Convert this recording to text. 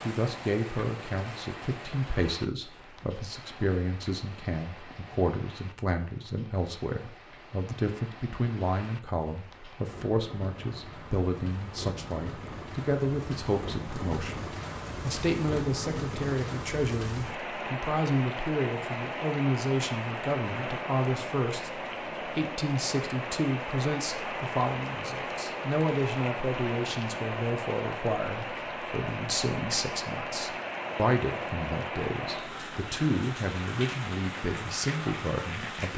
He thus gave her accounts at 15 paces of his experiences in camp, in quarters, in Flanders, and elsewhere; of the difference between line and column, of forced marches, billeting, and such like, together with his hopes of promotion. The statement of the Secretary of the Treasury, comprising the period from the organization of the government to August 1st, 1862, presents the following results: no additional appropriations were therefore required for the ensuing 6 months. Divided in like days, the two having originally been a single garden up